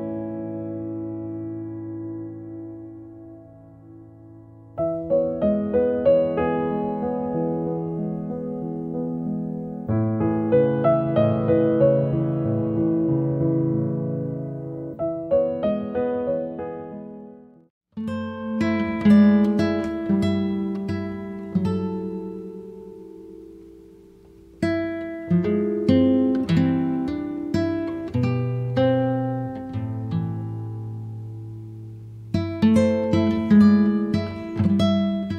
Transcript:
(no speech)